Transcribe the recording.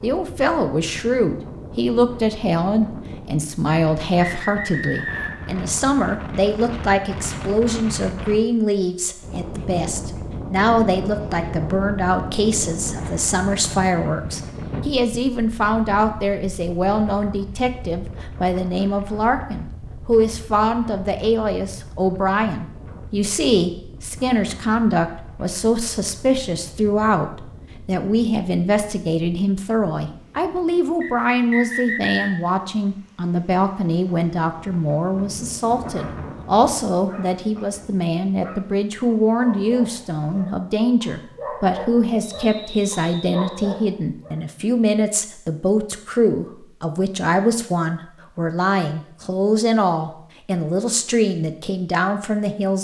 The old fellow was shrewd. He looked at Helen and smiled half-heartedly. In the summer, they looked like explosions of green leaves at the best. Now they looked like the burned-out cases of the summer's fireworks. He has even found out there is a well-known detective by the name of Larkin, who is fond of the alias O'Brien. You see, Skinner's conduct was so suspicious throughout that we have investigated him thoroughly. I believe O'Brien was the man watching on the balcony when Dr. Moore was assaulted. Also, that he was the man at the bridge who warned you, Stone, of danger, but who has kept his identity hidden. In a few minutes, the boat's crew, of which I was one, were lying, clothes and all, in a little stream that came down from the hills